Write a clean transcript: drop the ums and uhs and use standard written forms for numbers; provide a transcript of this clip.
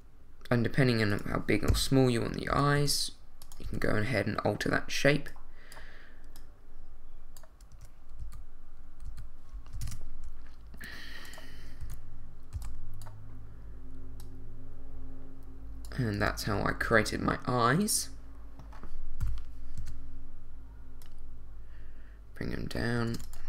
And depending on how big or small you want the eyes, you can go ahead and alter that shape. And that's how I created my eyes. Bring them down,